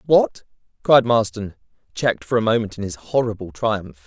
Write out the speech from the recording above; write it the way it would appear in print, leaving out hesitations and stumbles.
"What?" cried Marston, checked for a moment in his horrible triumph.